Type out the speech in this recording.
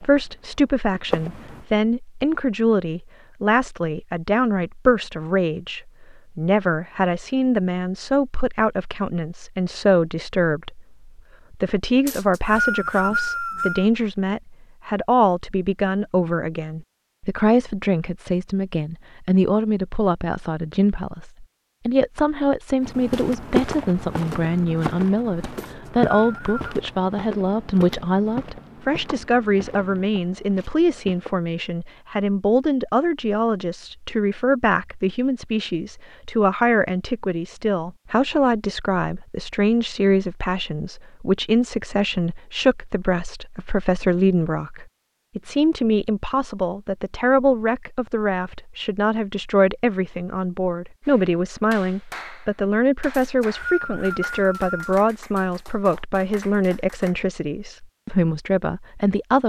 First stupefaction, then incredulity, lastly a downright burst of rage. Never had I seen the man so put out of countenance and so disturbed. The fatigues of our passage across, the dangers met, had all to be begun over again. The cries for drink had seized him again, and he ordered me to pull up outside a gin palace. And yet somehow it seemed to me that it was better than something brand new and unmellowed. That old book which Father had loved and which I loved. Fresh discoveries of remains in the Pliocene formation had emboldened other geologists to refer back the human species to a higher antiquity still. How shall I describe the strange series of passions which in succession shook the breast of Professor Liedenbrock? It seemed to me impossible that the terrible wreck of the raft should not have destroyed everything on board. Nobody was smiling, but the learned professor was frequently disturbed by the broad smiles provoked by his learned eccentricities. Whom was Drebber, and the other